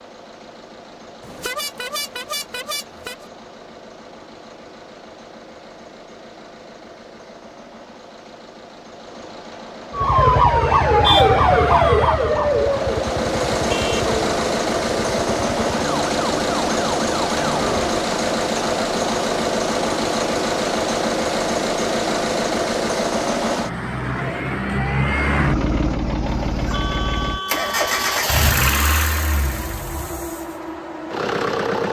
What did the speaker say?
(no speech)